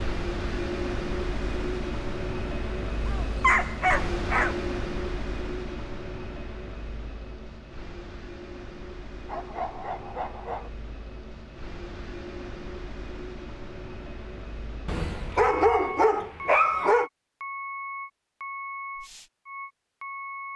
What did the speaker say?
(no speech)